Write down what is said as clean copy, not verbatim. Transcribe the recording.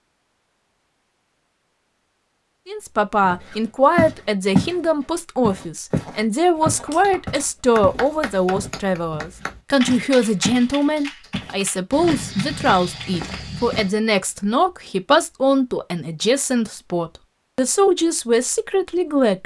Since Papa inquired at the Hingham post office, and there was quite a stir over the lost travelers. "Can't you hear the gentleman?" I suppose that roused it, for at the next knock he passed on to an adjacent spot. The soldiers were secretly glad